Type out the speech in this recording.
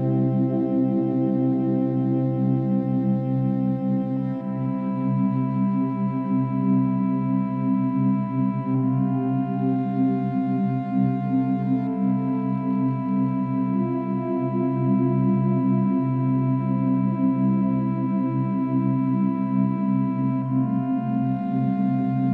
(no speech)